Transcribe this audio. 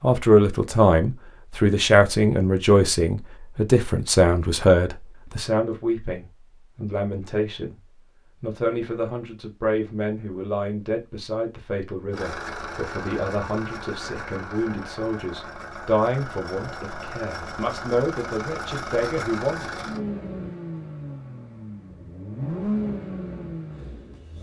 After a little time, through the shouting and rejoicing, a different sound was heard, the sound of weeping and lamentation, not only for the hundreds of brave men who were lying dead beside the fatal river, but for the other hundreds of sick and wounded soldiers, dying for want of care. You must know that the wretched beggar who wanted